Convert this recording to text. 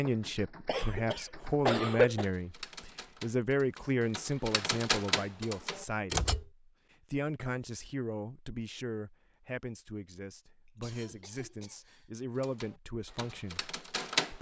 companionship, perhaps wholly imaginary, is a very clear and simple example of ideal society. The unconscious hero, to be sure, happens to exist, but his existence is irrelevant to his function.